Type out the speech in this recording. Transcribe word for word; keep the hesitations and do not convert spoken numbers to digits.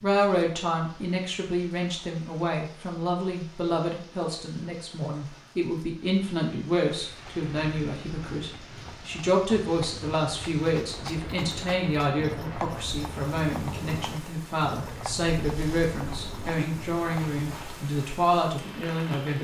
Railroad time inexorably wrenched them away from lovely, beloved Helston the next morning. It would be infinitely worse to have known you a hypocrite. She dropped her voice at the last few words, as if entertaining the idea of hypocrisy for a moment in connection with her father, savoured of irreverence, going drawing room into the twilight of early November